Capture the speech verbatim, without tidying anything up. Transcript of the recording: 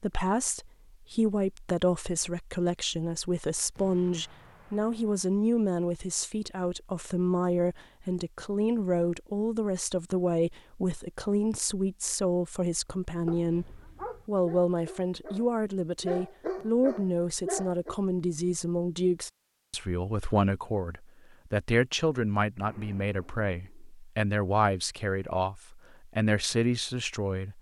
The past, he wiped that off his recollection as with a sponge. Now he was a new man with his feet out of the mire and a clean road all the rest of the way, with a clean, sweet soul for his companion. Well, well, my friend, you are at liberty. Lord knows it's not a common disease among dukes. Israel with one accord, that their children might not be made a prey, and their wives carried off, and their cities destroyed,